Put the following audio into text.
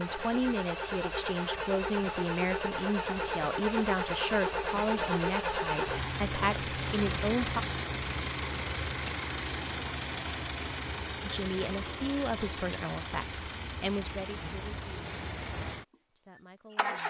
In 20 minutes, he had exchanged clothing with the American in detail, even down to shirts, collars, and neckties, and packed in his own pocket Jimmy and a few of his personal effects, and was ready to that Michael